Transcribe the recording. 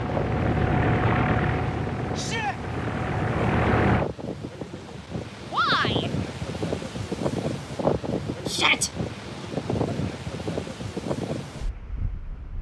Shit! Why? Shit!